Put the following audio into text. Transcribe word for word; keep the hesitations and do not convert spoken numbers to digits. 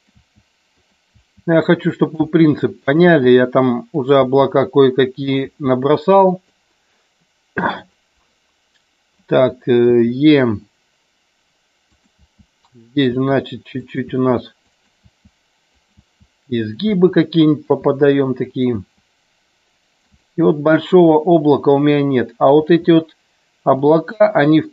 Я хочу, чтобы вы принцип поняли. Я там уже облака кое-какие набросал. Так, Е. Здесь, значит, чуть-чуть у нас изгибы какие-нибудь попадаем такие. И вот большого облака у меня нет. А вот эти вот облака, они в